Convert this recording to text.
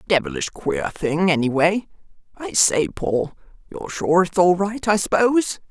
Devilish queer thing, anyway. I say, Paul, you're sure it's all right, I suppose?